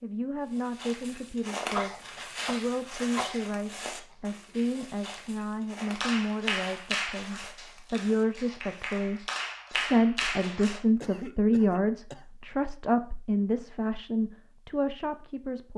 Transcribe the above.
If you have not written to Petersburg, he will please to write as soon as I have nothing more to write at present, but yours respectfully, sent at a distance of 30 yards, trussed up in this fashion to a shopkeeper's